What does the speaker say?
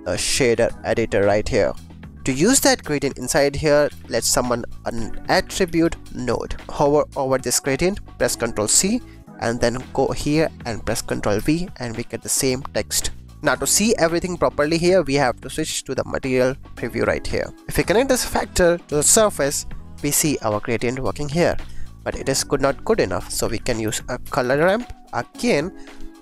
a shader editor right here. To use that gradient inside here, let's summon an attribute node. Hover over this gradient, press Ctrl C, and then go here and press Ctrl V, and we get the same text. Now to see everything properly here, we have to switch to the material preview right here. If we connect this factor to the surface, we see our gradient working here. But it is not good enough, so we can use a color ramp. Again,